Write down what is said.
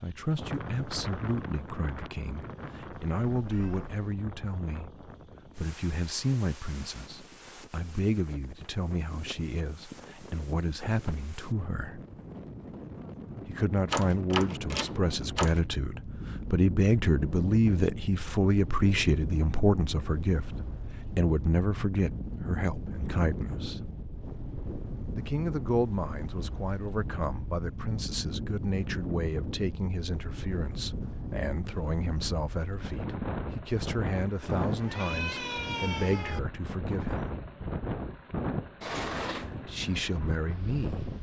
"I trust you absolutely," cried the King, "and I will do whatever you tell me. But if you have seen my Princess, I beg of you to tell me how she is, and what is happening to her." He could not find words to express his gratitude, but he begged her to believe that he fully appreciated the importance of her gift, and would never forget her help and kindness. The King of the Gold Mines was quite overcome by the Princess's good natured way of taking his interference, and throwing himself at her feet, he kissed her hand 1,000 times and begged her to forgive him. "She shall marry me,"